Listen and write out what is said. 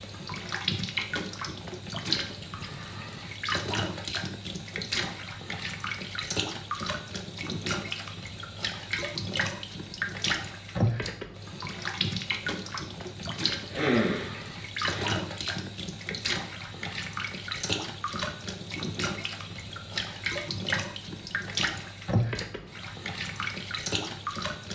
(no speech)